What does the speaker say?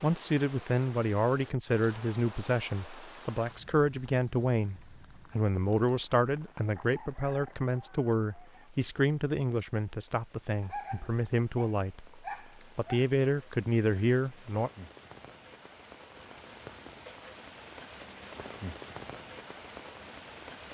Once seated within what he already considered his new possession, the black's courage began to wane, and when the motor was started and the great propeller commenced to whir, he screamed to the Englishman to stop the thing and permit him to alight. But the aviator could neither hear nor